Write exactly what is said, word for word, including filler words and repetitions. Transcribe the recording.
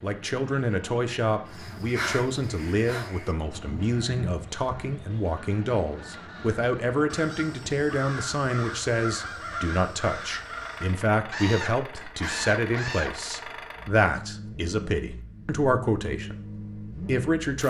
Like children in a toy shop, we have chosen to live with the most amusing of talking and walking dolls, without ever attempting to tear down the sign which says, "Do not touch." In fact, we have helped to set it in place. That is a pity. To our quotation. If Richard tried